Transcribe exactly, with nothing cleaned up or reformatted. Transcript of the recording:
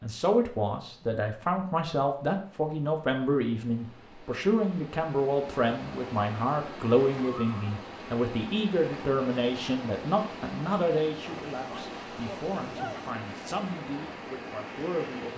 And so it was that I found myself that foggy November evening pursuing the Camberwell tram with my heart glowing within me, and with the eager determination that not another day should elapse before I should find some deed which was worthy of